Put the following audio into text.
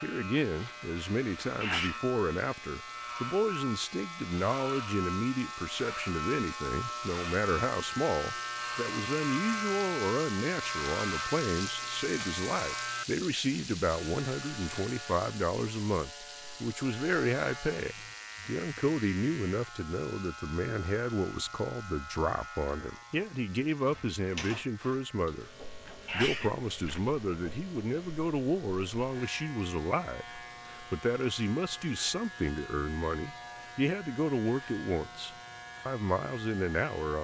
Here again, as many times before and after, the boy's instinctive knowledge and immediate perception of anything, no matter how small, that was unusual or unnatural on the plains saved his life. They received about $125 a month, which was very high pay. Young Cody knew enough to know that the man had what was called the drop on him. Yet he gave up his ambition for his mother. Bill promised his mother that he would never go to war as long as she was alive, but that as he must do something to earn money, he had to go to work at once. 5 miles in an hour